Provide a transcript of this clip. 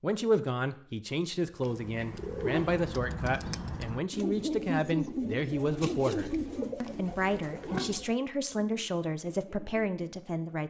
When she was gone, he changed his clothes again, ran by the shortcut, and when she reached the cabin, there he was before her. And brighter, and she straightened her slender shoulders as if preparing to defend the red